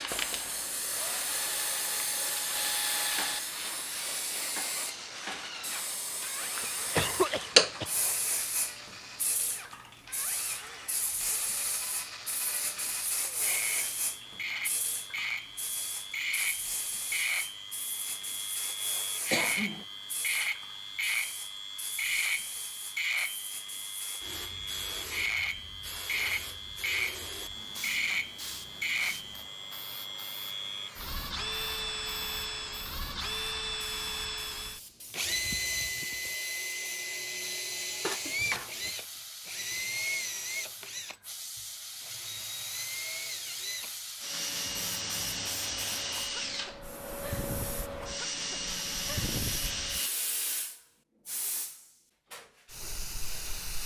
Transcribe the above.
(no speech)